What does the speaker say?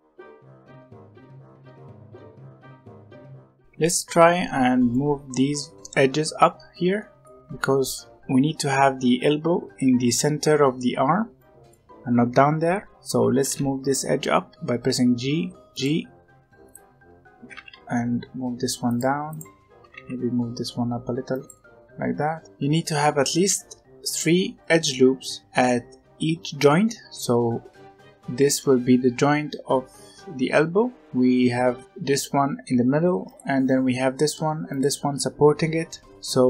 Let's try and move these edges up here, because we need to have the elbow in the center of the arm and not down there. So let's move this edge up by pressing G, and move this one down. Maybe move this one up a little, like that. You need to have at least 3 edge loops at each joint. So this will be the joint of the elbow. We have this one in the middle, and then we have this one and this one supporting it. So